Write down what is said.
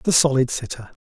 the solid sitter.